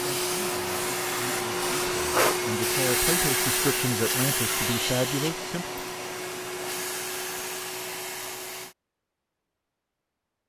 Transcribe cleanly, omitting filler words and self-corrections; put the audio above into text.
and declare Plato's description of Atlantis to be fabulous,